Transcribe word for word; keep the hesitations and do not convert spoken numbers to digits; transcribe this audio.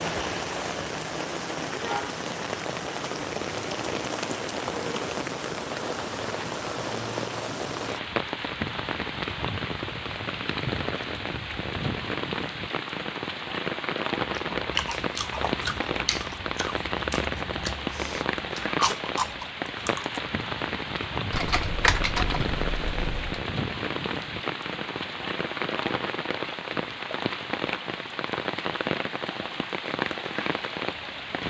(no speech)